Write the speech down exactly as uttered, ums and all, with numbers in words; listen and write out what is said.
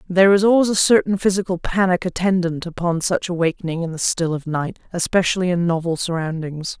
There is always a certain physical panic attendant upon such awakening in the still of night, especially in novel surroundings.